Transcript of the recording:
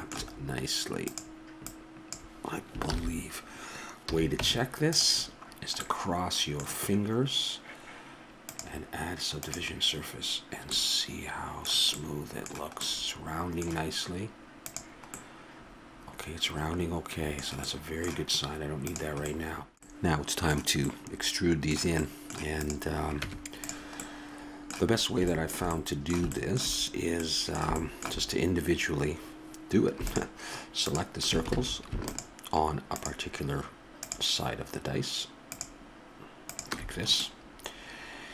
nicely. I believe. Way to check this is to cross your fingers and add subdivision surface and see how smooth it looks. It's rounding nicely. Okay, it's rounding okay, so that's a very good sign. I don't need that right now. Now it's time to extrude these in, and the best way that I've found to do this is just to individually do it. Select the circles on a particular side of the dice, like this,